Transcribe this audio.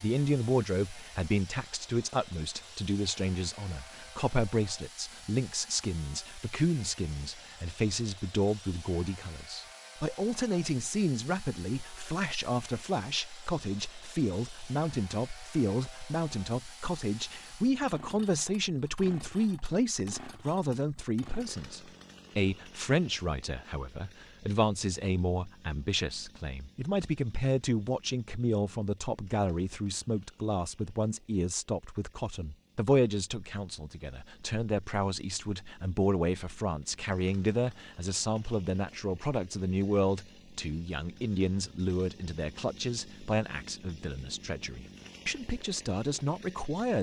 The Indian wardrobe had been taxed to its utmost to do the stranger's honour. Copper bracelets, lynx skins, raccoon skins, and faces bedaubed with gaudy colours. By alternating scenes rapidly, flash after flash, cottage, field, mountaintop, cottage, we have a conversation between 3 places rather than 3 persons. A French writer, however, advances a more ambitious claim. It might be compared to watching Camille from the top gallery through smoked glass with one's ears stopped with cotton. The voyagers took counsel together, turned their prows eastward, and bore away for France, carrying thither, as a sample of the natural products of the New World, 2 young Indians lured into their clutches by an act of villainous treachery. Motion picture star does not require